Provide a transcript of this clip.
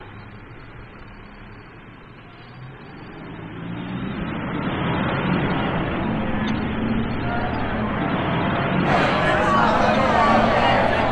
(no speech)